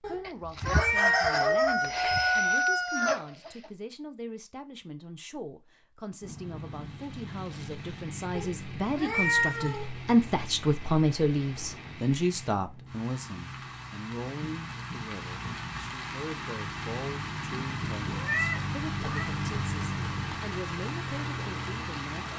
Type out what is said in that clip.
Colonel Ross at the same time landed, and with his command took possession of their establishment on shore, consisting of about 40 houses of different sizes, badly constructed and thatched with palmetto leaves. Then she stopped and listened, and rolling with the river, she heard their bold, true tones. The Republic of Texas, and was no more thought of entry than night